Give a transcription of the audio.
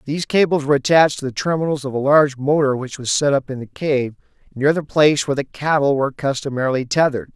These cables were attached to the terminals of a large motor which was set up in the cave, near the place where the cattle were customarily tethered.